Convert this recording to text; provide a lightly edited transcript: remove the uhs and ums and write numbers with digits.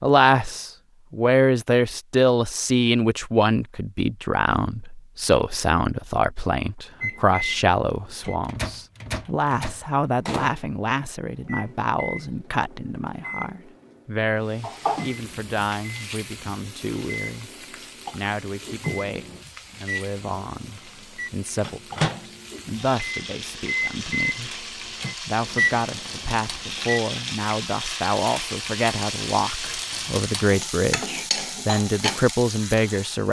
Alas, where is there still a sea in which one could be drowned? So soundeth our plaint across shallow swamps. Alas, how that laughing lacerated my bowels and cut into my heart. Verily, even for dying have we become too weary. Now do we keep away and live on in sepulchres. And thus did they speak unto me. Thou forgottest the past before, now dost thou also forget how to walk over the great bridge. Then did the cripples and beggars surround